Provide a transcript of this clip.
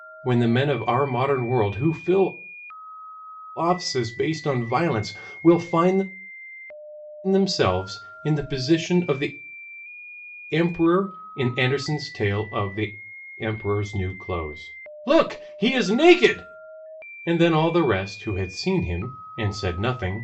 when the men of our modern world who fill offices based on violence will find themselves in the position of the emperor in Andersen's tale of The Emperor's New Clothes. "Look, he is naked!" And then all the rest, who had seen him and said nothing,